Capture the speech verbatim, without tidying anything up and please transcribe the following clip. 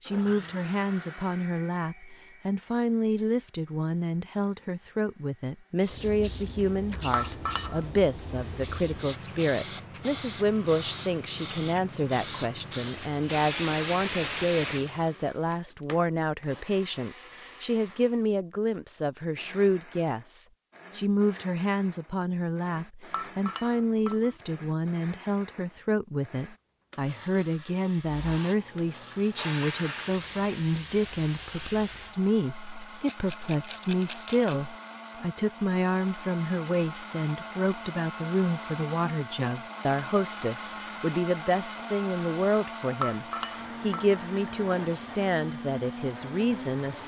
She moved her hands upon her lap and finally lifted one and held her throat with it. Mystery of the human heart, abyss of the critical spirit. Missus Wimbush thinks she can answer that question, and as my want of gaiety has at last worn out her patience, she has given me a glimpse of her shrewd guess. She moved her hands upon her lap and finally lifted one and held her throat with it. I heard again that unearthly screeching which had so frightened Dick and perplexed me. It perplexed me still. I took my arm from her waist and groped about the room for the water jug. Our hostess would be the best thing in the world for him. He gives me to understand that if his reason